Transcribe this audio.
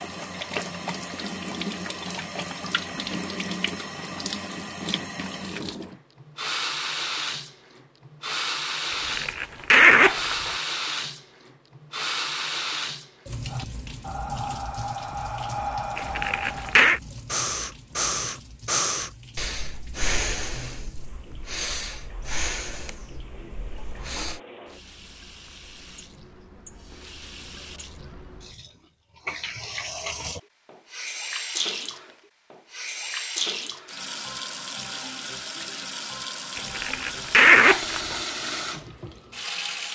(no speech)